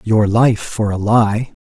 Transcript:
your life for a lie.